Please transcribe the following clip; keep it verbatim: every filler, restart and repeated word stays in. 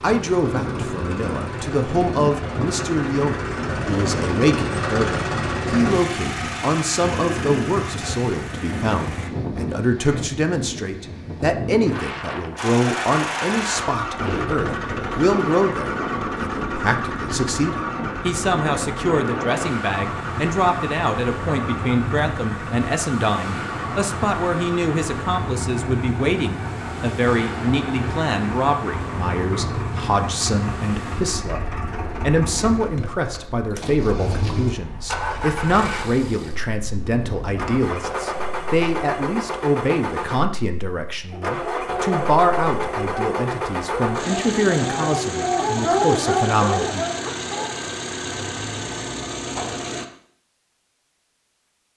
I drove out from Manila to the home of Mister Leone, who is a Reiki therapist. He located on some of the worst soil to be found and undertook to demonstrate that anything that will grow on any spot on the earth will grow there, and practically succeeded. He somehow secured the dressing bag and dropped it out at a point between Grantham and Essendine, a spot where he knew his accomplices would be waiting, a very neatly planned robbery. Myers, Hodgson, and Hislop, and am somewhat impressed by their favorable conclusions. If not regular transcendental idealists, they at least obey the Kantian direction to bar out ideal entities from interfering causally in the course of phenomenal evil.